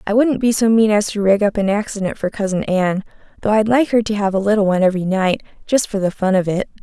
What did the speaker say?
I wouldn't be so mean as to rig up an accident for Cousin Anne, though I'd like her to have a little one every night, just for the fun of it.